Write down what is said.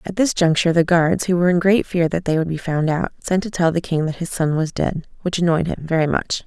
At this juncture, the guards, who were in great fear that they would be found out, sent to tell the king that his son was dead, which annoyed him very much.